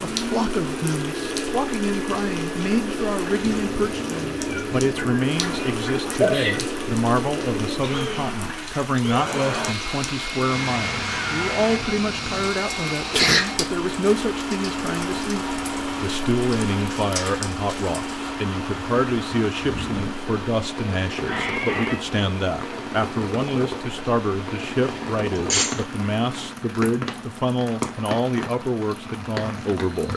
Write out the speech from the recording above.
A flock of them, squawking and crying, made for our rigging and purchasing. But its remains exist today, the marvel of the southern continent, covering not less than 20 square miles. We were all pretty much tired out by that time, but there was no such thing as trying to sleep. The still raining fire and hot rocks, and you could hardly see a ship's length for dust and ashes, but we could stand that. After one list to starboard, the ship righted, but the mast, the bridge, the funnel, and all the upper works had gone overboard.